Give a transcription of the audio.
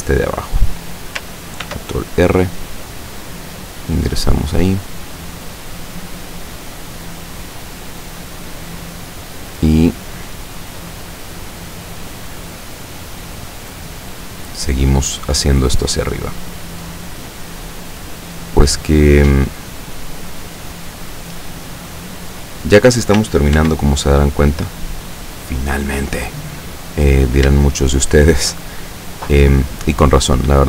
este de abajo. Control R, ingresamos ahí y seguimos haciendo esto hacia arriba. Pues que ya casi estamos terminando, como se darán cuenta. Finalmente, dirán muchos de ustedes, y con razón, la verdad.